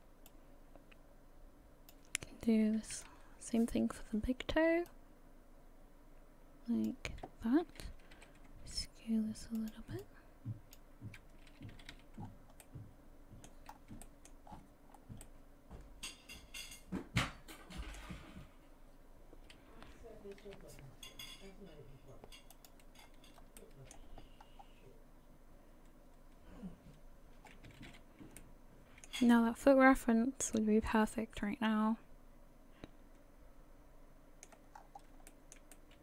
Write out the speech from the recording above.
Can do this same thing for the big toe, like that. Skew this a little bit. Now that foot reference would be perfect right now.